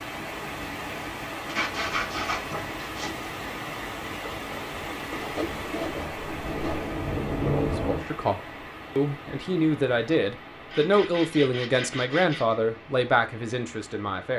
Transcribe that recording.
Supposed to call. And he knew that I did, that no ill feeling against my grandfather lay back of his interest in my affairs.